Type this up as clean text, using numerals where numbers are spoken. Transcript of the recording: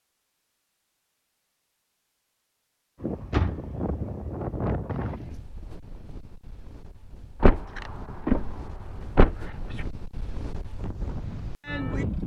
(no speech)